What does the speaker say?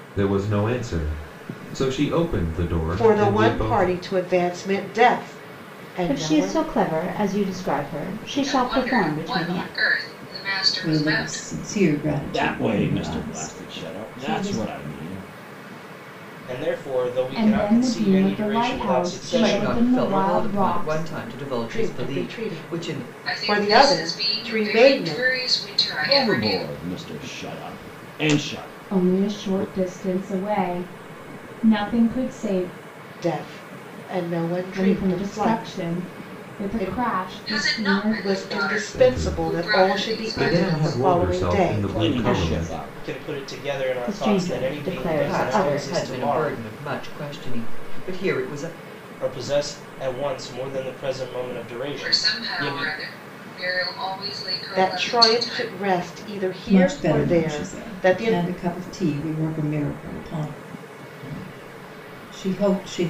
There was no answer, so she opened the door. For the one party to advance meant death. And if she is so clever as you describe her, she shall perform between the acts. With a sincere gratitude. That way, Mr. Blasted Shadow. That's what I mean. And therefore, though we cannot conceive any duration without succession, she might not have felt all upon at one time to divulge his belief, which in for the others, to remain overboard, Mr. Shut Up and Shut. Only a short distance away. Nothing could save death, and no one dreamed of destruction. With a crash, it was indispensable that all should be ended on the following day. Can put it together in our thoughts that any being others had been a burden of much questioning, but here it was or possessed at once more than the present moment of duration. Or somehow or other, Muriel always lay that triumph should rest either here or there. That the and a cup of tea we work a miracle upon. She hoped she